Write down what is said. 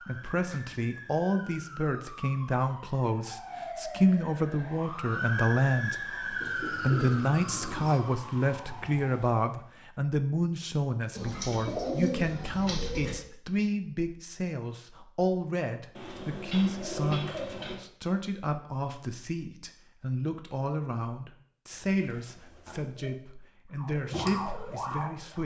and presently all these birds came down close, skimming over the water and the land, and the night sky was left clear above, and the moon shone as before. You can count its 3 big sails, all red. The king's son started up off the seat and looked all around. "Sailors," said Jip, "and their ship is very swift."